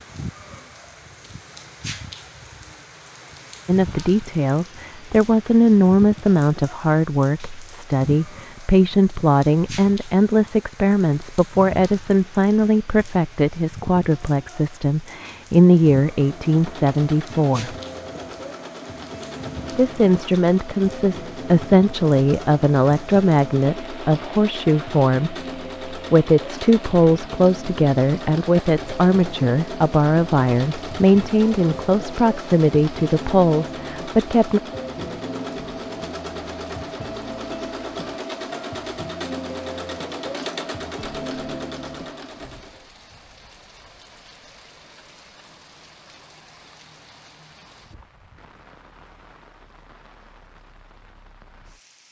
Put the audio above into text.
And of the details, there was an enormous amount of hard work, study, patient plodding, and endless experiments before Edison finally perfected his quadruplex system in the year 1874. This instrument consists essentially of an electromagnet of horseshoe form, with its two poles close together and with its armature, a bar of iron, maintained in close proximity to the poles, but kept